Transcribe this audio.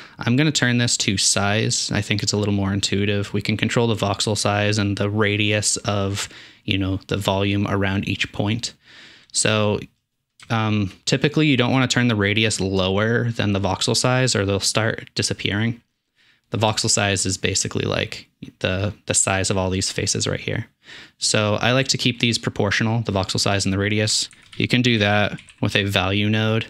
I'm going to turn this to size. I think it's a little more intuitive. We can control the voxel size and the radius of, the volume around each point. So typically you don't want to turn the radius lower than the voxel size or they'll start disappearing. The voxel size is basically like the size of all these faces right here. So I like to keep these proportional, the voxel size and the radius. You can do that with a value node.